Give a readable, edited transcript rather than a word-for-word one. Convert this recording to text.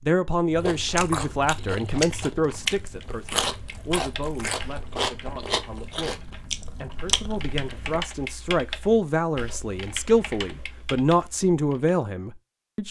Thereupon the others shouted with laughter and commenced to throw sticks at Percival, or the bones left by the dogs upon the floor. And Percival began to thrust and strike full valorously and skillfully, but naught seemed to avail him.